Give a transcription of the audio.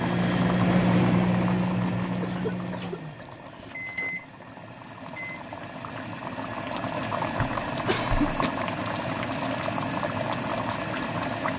(no speech)